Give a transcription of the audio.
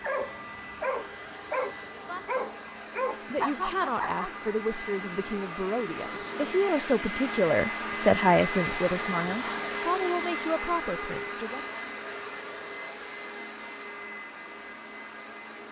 That you cannot ask for the whiskers of the King of Barodia. If you are so particular, said Hyacinth with a smile, Father will make you a proper prince.